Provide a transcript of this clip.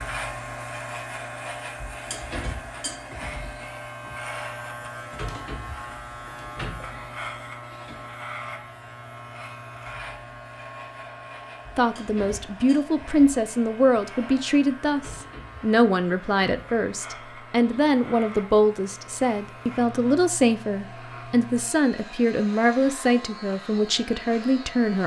Thought that the most beautiful princess in the world would be treated thus? No one replied at first, and then one of the boldest said he felt a little safer, and the sun appeared a marvelous sight to her from which she could hardly turn her